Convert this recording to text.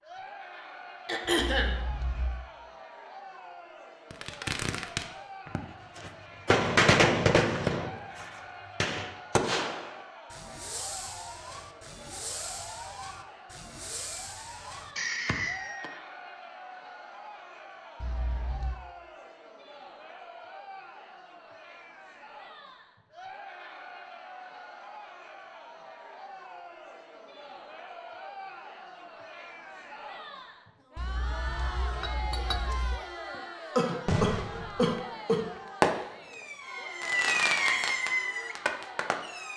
(no speech)